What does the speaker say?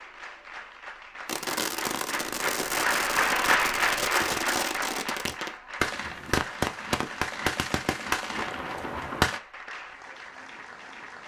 (no speech)